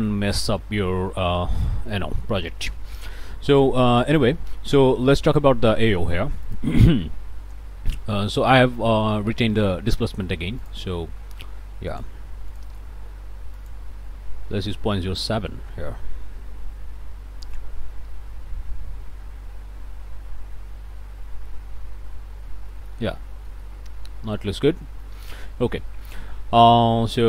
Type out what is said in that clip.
mess up your project. So anyway, so let's talk about the AO here. So I have retained the displacement again. So yeah, let's use 0.07 here. Yeah, now it looks good. Okay, so